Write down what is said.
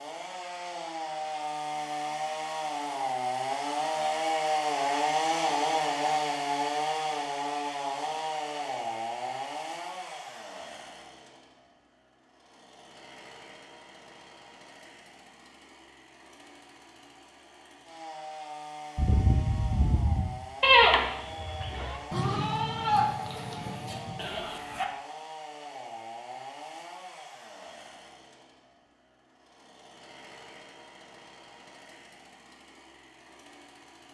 (no speech)